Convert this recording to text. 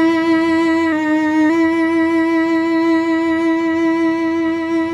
(no speech)